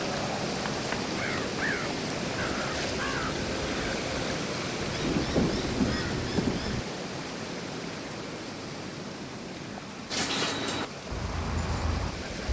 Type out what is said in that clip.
(no speech)